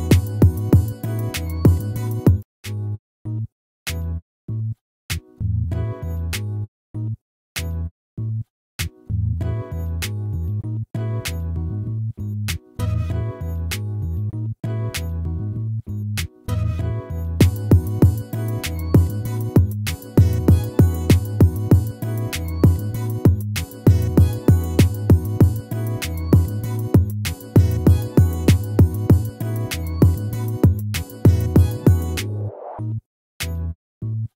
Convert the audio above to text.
(no speech)